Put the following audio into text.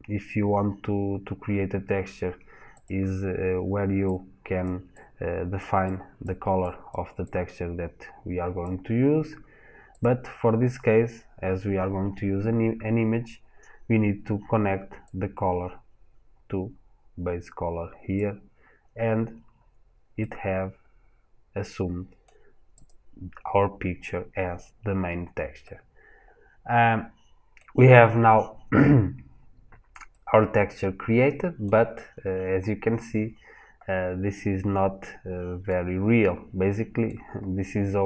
if you want to create a texture, is where you can define the color of the texture that we are going to use. But for this case, as we are going to use an image, we need to connect the color to base color here, and it have assumed our picture as the main texture. We have now our texture created, but as you can see, this is not very real. Basically, this is